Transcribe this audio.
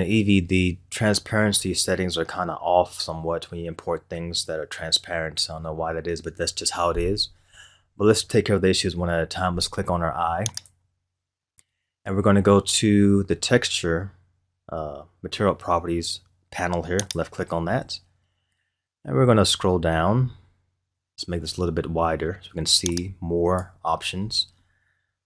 Eevee, the transparency settings are kind of off somewhat when you import things that are transparent. I don't know why that is, but that's just how it is. But let's take care of the issues one at a time. Let's click on our eye. And we're going to go to the texture material properties panel here. Left click on that. And we're going to scroll down. Let's make this a little bit wider so we can see more options.